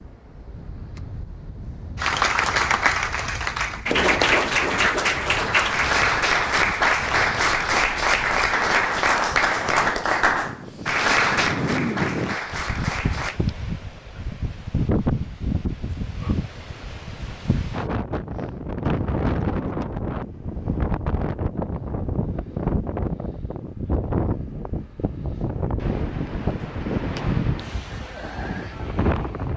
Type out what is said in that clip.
(no speech)